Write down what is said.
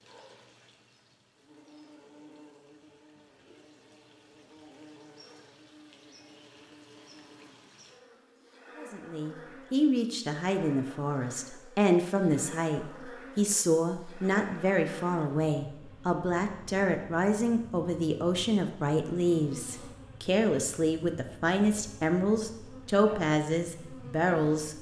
Presently, he reached a height in the forest, and from this height, he saw, not very far away, a black turret rising over the ocean of bright leaves, carelessly with the finest emeralds, topazes, beryls,